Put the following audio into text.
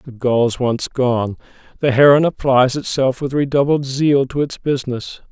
The gulls once gone, the heron applies itself with redoubled zeal to its business.